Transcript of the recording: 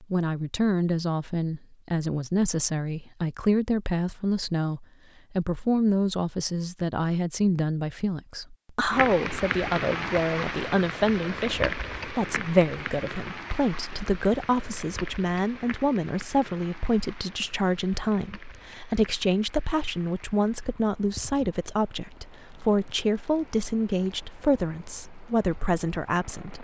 When I returned as often as it was necessary, I cleared their path from the snow and performed those offices that I had seen done by Felix. "Oh," said the other, glaring at the unoffending Fisher, "that's very good of him. Point to the good offices which man and woman are severally appointed to discharge in time, and exchange the passion which once could not lose sight of its object, for a cheerful, disengaged furtherance, whether present or absent.